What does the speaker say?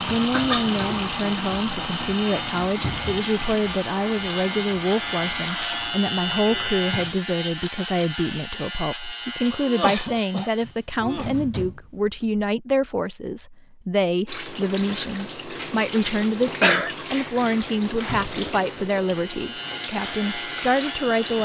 When one young man returned home to continue at college, it was reported that I was a regular Wolf Larsen, and that my whole crew had deserted because I had beaten it to a pulp. He concluded by saying that if the Count and the Duke were to unite their forces, they, the Venetians, might return to the sea, and the Florentines would have to fight for their liberty. The captain started to write the